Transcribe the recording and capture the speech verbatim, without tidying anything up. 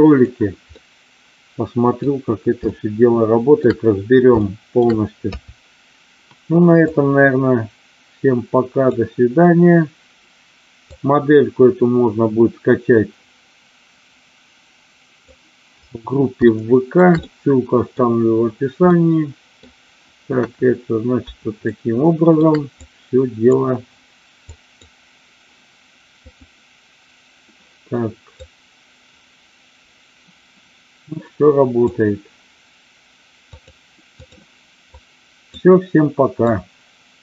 ролике. Посмотрю, как это все дело работает, разберем полностью. Ну, на этом, наверное, всем пока, до свидания. Модельку эту можно будет скачать в группе в ВК. Ссылку оставлю в описании. Так, это значит вот таким образом все дело. Так. Ну, все работает. Все, всем пока.